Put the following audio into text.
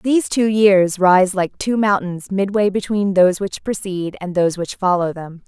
These 2 years rise like 2 mountains midway between those which precede and those which follow them.